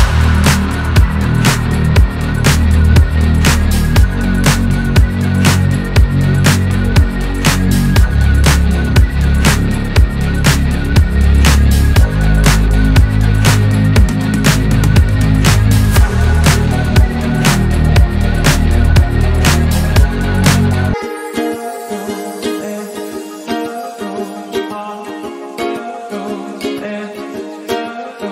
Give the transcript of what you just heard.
(no speech)